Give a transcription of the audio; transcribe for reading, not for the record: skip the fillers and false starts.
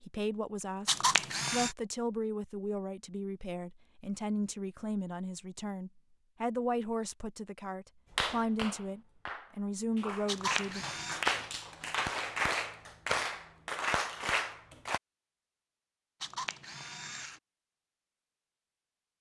He paid what was asked, left the tilbury with the wheelwright to be repaired, intending to reclaim it on his return, had the white horse put to the cart, climbed into it, and resumed the road which he had